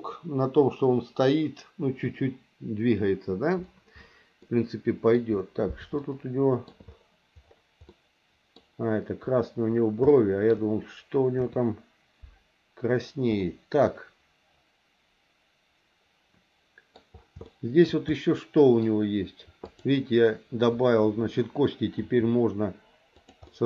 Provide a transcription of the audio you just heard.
на том, что он стоит, ну, чуть-чуть двигается, да? В принципе, пойдет. Так, что тут у него? А, это красные у него брови, а я думал, что у него там краснеет. Так. Здесь вот еще что у него есть. Видите, я добавил, значит, кости. Теперь можно